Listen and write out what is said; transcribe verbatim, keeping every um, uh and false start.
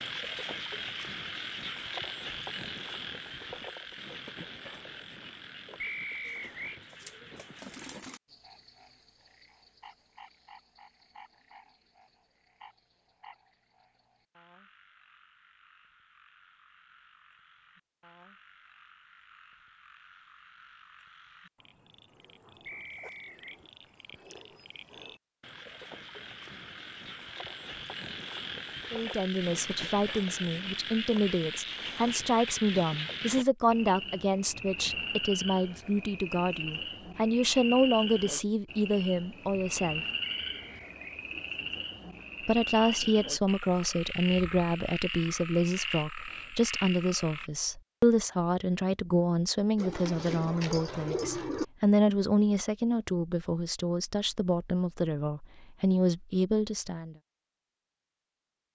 Very tenderness which frightens me, which intimidates, and strikes me down. This is the conduct against which it is my duty to guard you, and you shall no longer deceive either him or yourself. But at last he had swum across it and made a grab at a piece of Liz's frock just under the surface. He pulled his heart and tried to go on swimming with his other arm and both legs. And then it was only a second or two before his toes touched the bottom of the river and he was able to stand up.